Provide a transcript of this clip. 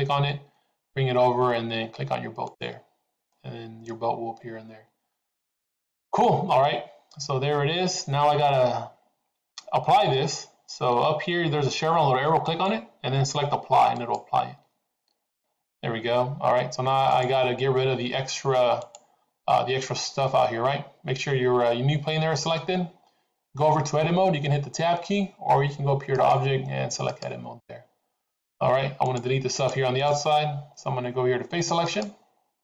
click on it, bring it over, and then click on your boat there. And then your boat will appear in there. Cool. All right. So there it is. Now I gotta apply this. So up here, there's a chevron, little arrow, click on it, and then select apply, and it'll apply it. There we go. All right. So now I gotta get rid of the extra stuff out here, right? Make sure your new plane there is selected. Go over to edit mode. You can hit the tab key, or you can go up here to object and select edit mode there. All right. I want to delete the stuff here on the outside. So I'm going to go here to face selection.